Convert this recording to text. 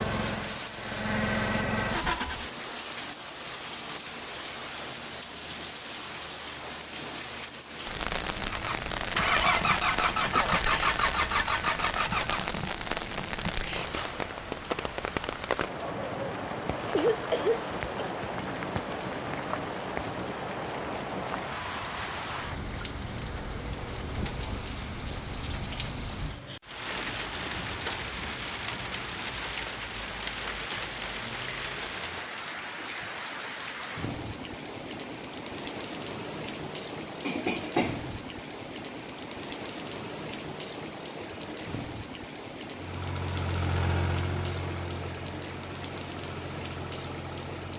(no speech)